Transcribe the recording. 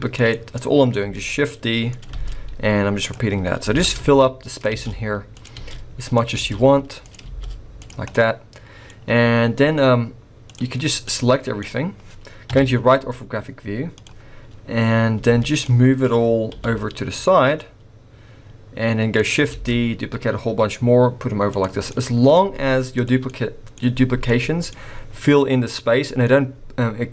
duplicate. That's all I'm doing, just Shift D, and I'm just repeating that. So just fill up the space in here as much as you want, like that. And then you can just select everything, go into your right orthographic view, and then just move it all over to the side, and then go Shift D, duplicate a whole bunch more, put them over like this. As long as your duplications fill in the space and they don't